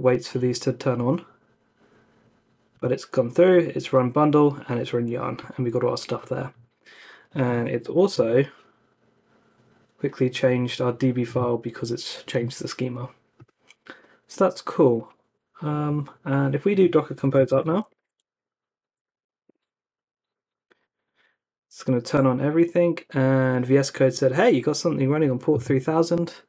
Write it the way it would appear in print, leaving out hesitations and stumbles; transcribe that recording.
waits for these to turn on. But it's come through, it's run bundle, and it's run yarn, and we've got all our stuff there. And it's also quickly changed our DB file because it's changed the schema. So that's cool. And if we do Docker Compose up now, it's going to turn on everything, and VS Code said, hey, you got something running on port 3000.